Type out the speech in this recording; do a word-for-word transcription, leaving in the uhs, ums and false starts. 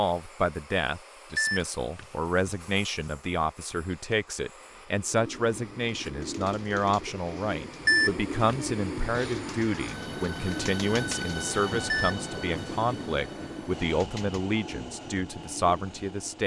resolved by the death, dismissal, or resignation of the officer who takes it, and such resignation is not a mere optional right, but becomes an imperative duty when continuance in the service comes to be in conflict with the ultimate allegiance due to the sovereignty of the state.